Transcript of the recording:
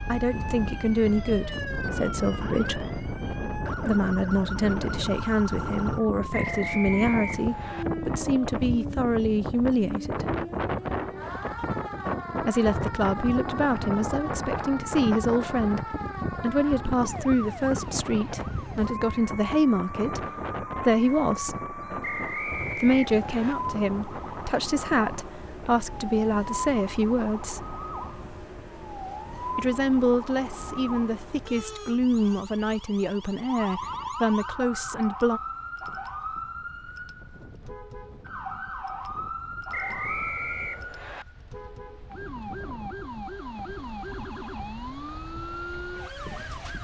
"I don't think it can do any good," said Silverbridge. The man had not attempted to shake hands with him or affected familiarity, but seemed to be thoroughly humiliated. As he left the club, he looked about him as though expecting to see his old friend, and when he had passed through the first street and had got into the Haymarket, there he was. The Major came up to him, touched his hat, asked to be allowed to say a few words. It resembled less even the thickest gloom of a night in the open air than the close and blind.